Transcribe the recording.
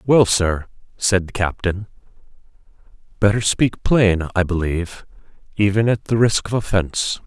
"Well, sir," said the captain, "better speak plain, I believe, even at the risk of offence."